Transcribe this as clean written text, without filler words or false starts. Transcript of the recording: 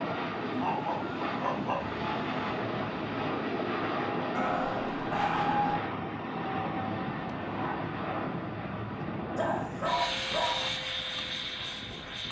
(no speech)